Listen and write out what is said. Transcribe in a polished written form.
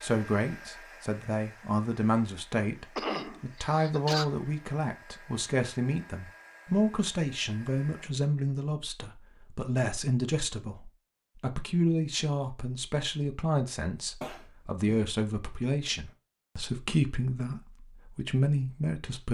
So great, said they, are the demands of state, the tithe of all that we collect will scarcely meet them. More crustacean very much resembling the lobster, but less indigestible. A peculiarly sharp and specially applied sense of the earth's overpopulation, thus of keeping that which many meritorious